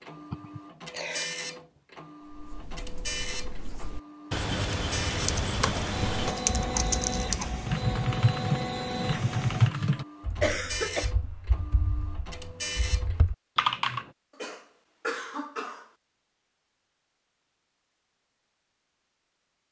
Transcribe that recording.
(no speech)